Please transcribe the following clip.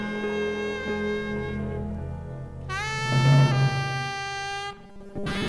(no speech)